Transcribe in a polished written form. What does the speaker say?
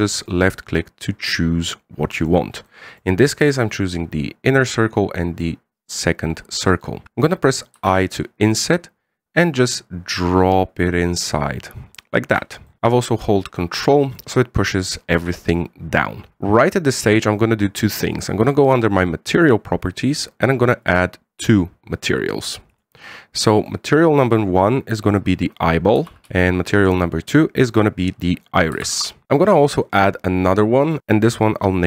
Just left click to choose what you want. In this case, I'm choosing the inner circle and the second circle. I'm going to press I to inset and just drop it inside like that. I've also hold Control, so it pushes everything down. Right at this stage, I'm going to do two things. I'm going to go under my material properties and I'm going to add two materials. So material number 1 is going to be the eyeball and material number 2 is going to be the iris. I'm going to also add another one, and this one I'll name